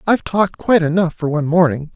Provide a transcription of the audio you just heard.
I've talked quite enough for one morning.